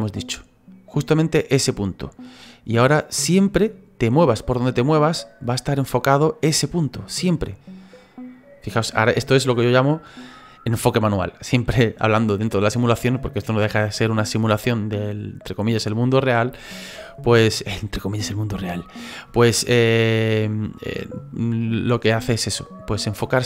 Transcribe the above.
hemos dicho. Justamente ese punto. Y ahora siempre te muevas por donde te muevas, va a estar enfocado ese punto, siempre. Fijaos, ahora esto es lo que yo llamo enfoque manual. Siempre hablando dentro de la simulación, porque esto no deja de ser una simulación del, entre comillas, el mundo real. Pues, entre comillas, el mundo real. Pues lo que hace es eso, pues enfocarse